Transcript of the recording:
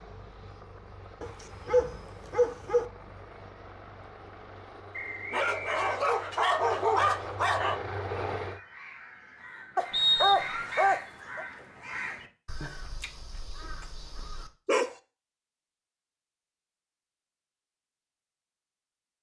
(no speech)